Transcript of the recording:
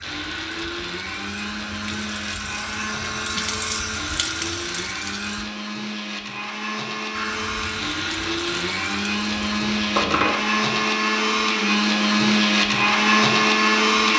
(no speech)